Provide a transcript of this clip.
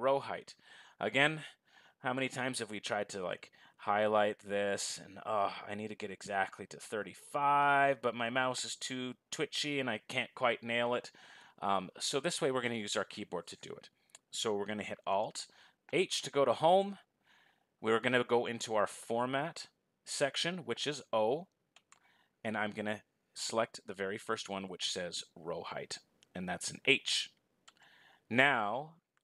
row height. Again, how many times have we tried to like highlight this and I need to get exactly to 35, but my mouse is too twitchy and I can't quite nail it. So this way we're going to use our keyboard to do it. So we're going to hit Alt H to go to home. We're going to go into our format section, which is O, and I'm going to select the very first one, which says row height, and that's an H. Now